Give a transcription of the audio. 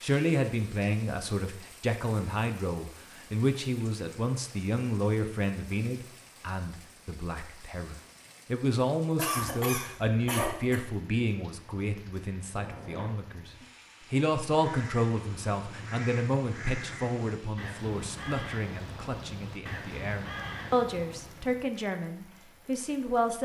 Shirley had been playing a sort of Jekyll and Hyde role, in which he was at once the young lawyer friend of Enid and the Black Terror. It was almost as though a new fearful being was created within sight of the onlookers. He lost all control of himself and in a moment pitched forward upon the floor, spluttering and clutching at the empty air. Soldiers, Turk and German, who seemed well